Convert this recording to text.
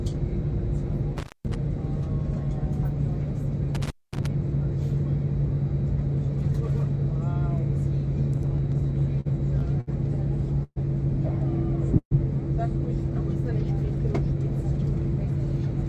(no speech)